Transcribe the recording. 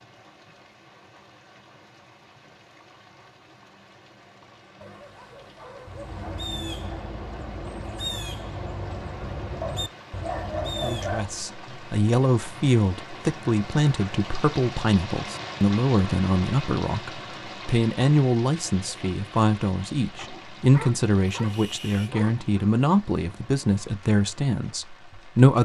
Contrasts a yellow field thickly planted to purple pineapples no lower than on the upper rock. Pay an annual license fee of $5 each, in consideration of which they are guaranteed a monopoly of the business at their stands. No other